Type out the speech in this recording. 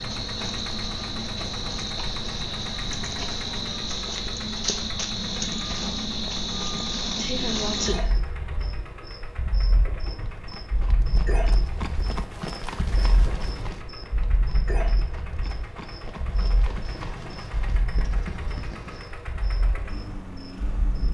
(no speech)